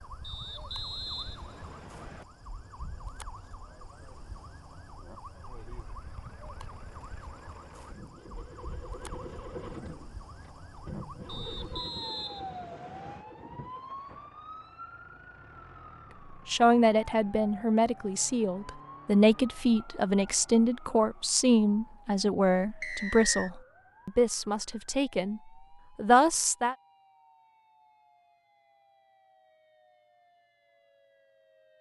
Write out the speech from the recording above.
Showing that it had been hermetically sealed. The naked feet of an extended corpse seemed, as it were, to bristle. The abyss must have taken. Thus that